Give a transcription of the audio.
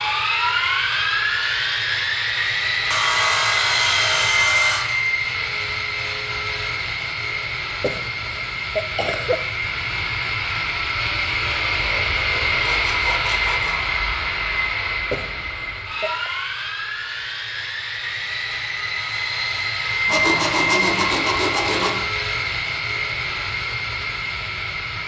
(no speech)